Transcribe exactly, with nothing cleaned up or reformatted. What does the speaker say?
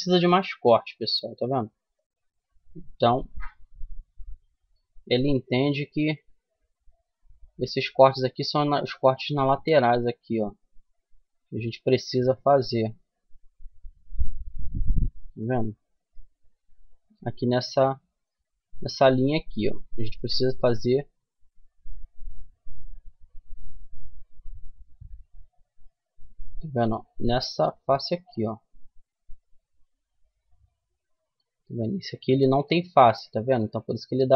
Precisa de mais corte, pessoal, tá vendo? Então, ele entende que esses cortes aqui são na, os cortes na laterais aqui, ó. Que a gente precisa fazer. Tá vendo? Aqui nessa, nessa linha aqui, ó. A gente precisa fazer tá vendo? Nessa face aqui, ó. Tá vendo? Esse aqui ele não tem face, tá vendo? Então por isso que ele dá